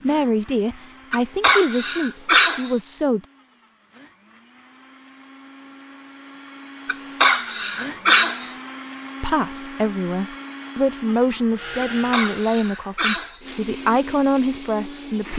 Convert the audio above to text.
Mary, dear, I think he is asleep. He was so path everywhere. The motionless dead man that lay in the coffin, with the icon on his breast and the